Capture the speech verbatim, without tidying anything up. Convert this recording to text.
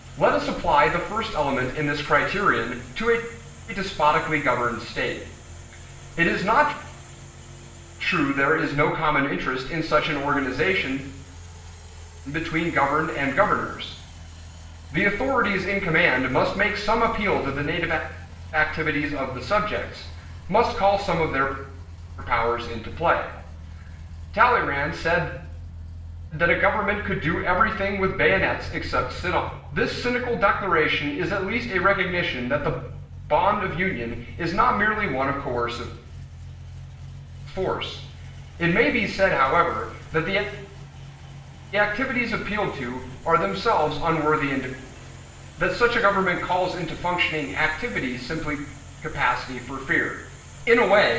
Let us apply the first element in this criterion to a despotically governed state. It is not true there is no common interest in such an organization between governed and governors. The authorities in command must make some appeal to the native activities of the subjects, must call some of their powers into play. Talleyrand said that a government could do everything with bayonets except sit on. This cynical declaration is at least a recognition that the bond of union is not merely one of coercive force. It may be said, however, that the, the activities appealed to are themselves unworthy and that such a government calls into functioning activities simply capacity for fear. In a way,